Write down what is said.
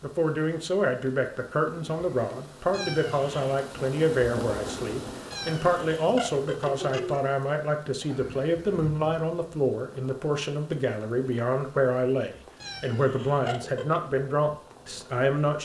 Before doing so, I drew back the curtains on the rod, partly because I like plenty of air where I sleep, and partly also because I thought I might like to see the play of the moonlight on the floor in the portion of the gallery beyond where I lay, and where the blinds had not been drawn. I am not